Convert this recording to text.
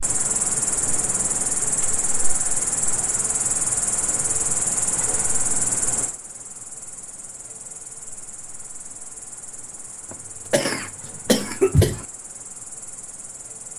(no speech)